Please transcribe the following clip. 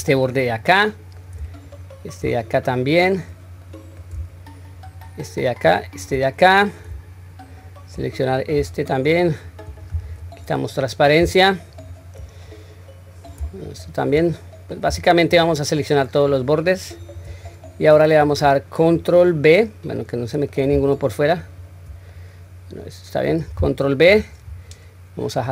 este borde de acá, este de acá también, este de acá, este de acá, seleccionar este también, quitamos transparencia, esto también. Pues básicamente vamos a seleccionar todos los bordes y ahora le vamos a dar control B, bueno, que no se me quede ninguno por fuera. Bueno, esto está bien, control B, vamos a